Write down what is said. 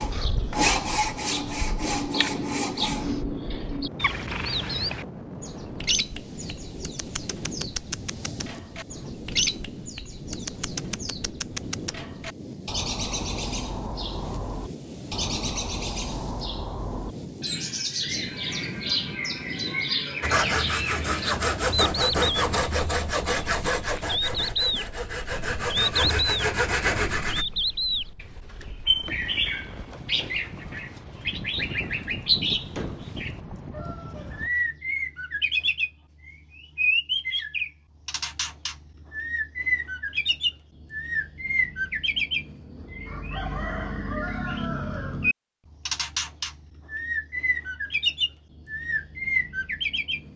(no speech)